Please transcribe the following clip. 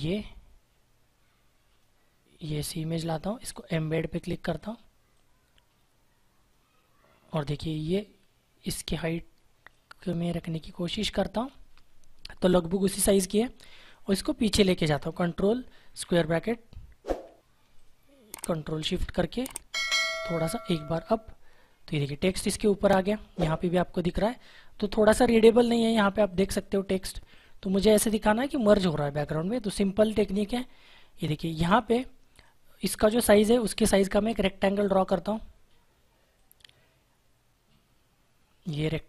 ये सी इमेज लाता हूँ, इसको एम्बेड पे क्लिक करता हूँ और देखिए ये इसकी हाइट में रखने की कोशिश करता हूँ तो लगभग उसी साइज़ की है और इसको पीछे लेके जाता हूँ। Control square bracket, control shift करके थोड़ा सा एक बार अप, तो ये देखिए टेक्स्ट इसके ऊपर आ गया, यहाँ पे भी आपको दिख रहा है। तो थोड़ा सा रीडेबल नहीं है, यहाँ पे आप देख सकते हो टेक्स्ट, तो मुझे ऐसे दिखाना है कि मर्ज हो रहा है बैकग्राउंड में। तो सिंपल टेक्निक है, ये देखिए यहाँ पे इसका जो साइज़ है उसके साइज़ का मैं एक रेक्टेंगल ड्रॉ करता हूँ। ये